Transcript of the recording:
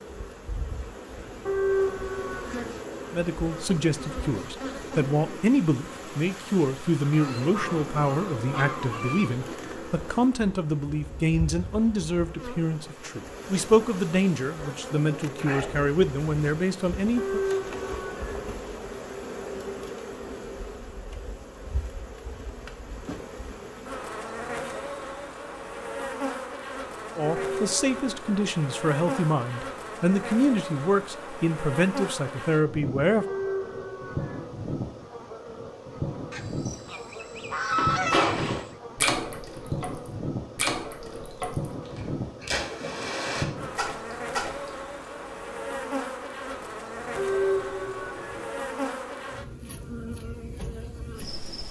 Medical suggestive cures, that while any belief may cure through the mere emotional power of the act of believing, the content of the belief gains an undeserved appearance of truth. We spoke of the danger which the mental cures carry with them when they're based on any... or the safest conditions for a healthy mind, and the community works in preventive psychotherapy where...